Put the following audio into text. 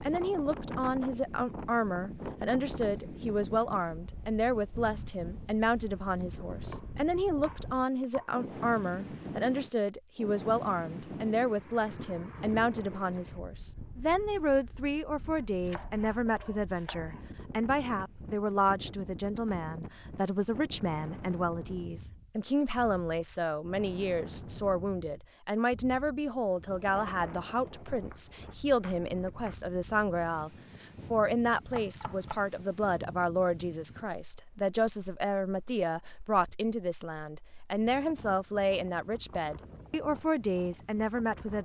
And then he looked on his armour, and understood he was well armed, and therewith blessed him, and mounted upon his horse. And then he looked on his armour, and understood he was well armed, and therewith blessed him, and mounted upon his horse. Then they rode 3 or 4 days, and never met with adventure, and by hap they were lodged with a gentle man, that was a rich man and well at ease. And King Pellam lay so many years sore wounded, and might never be whole till Galahad the haut prince healed him in the quest of the Sangreal, for in that place was part of the blood of our Lord Jesus Christ, that Joseph of Arimathea brought into this land, and there himself lay in that rich bed 3 or 4 days, and never met with adventure.